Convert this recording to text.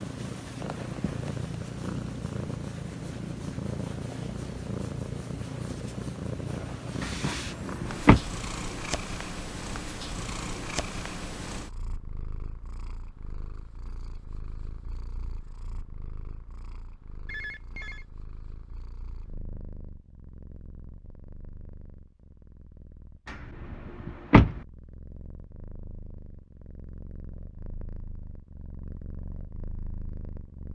(no speech)